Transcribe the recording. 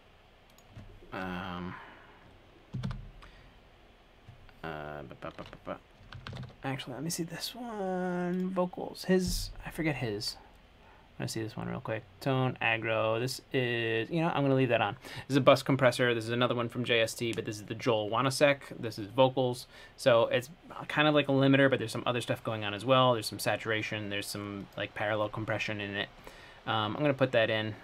Actually, let me see this one. Vocals. I forget his. I'm going to see this one real quick. Tone, aggro. This is, I'm going to leave that on. This is a bus compressor. This is another one from JST, but this is the Joel Wanasek. This is vocals. So it's kind of like a limiter, but there's some other stuff going on as well. There's some saturation. There's some like parallel compression in it. I'm going to put that in.